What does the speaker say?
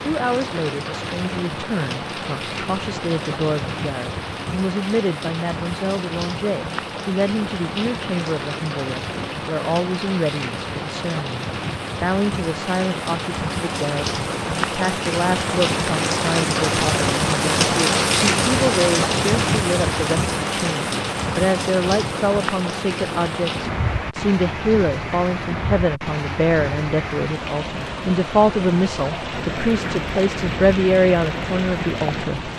2 hours later the stranger returned, knocked cautiously at the door of the garret, and was admitted by Mademoiselle de Langeais, who led him to the inner chamber of the humble rectory, where all was in readiness for the ceremony. Bowing to the silent occupants of the garret, he cast a last look upon the signs of their poverty, whose feeble rays scarcely lit up the rest of the chamber, but as their light fell upon the sacred objects, it seemed a halo falling from heaven upon the bare and undecorated altar. In default of a missal, the priest had placed his breviary on a corner of the altar,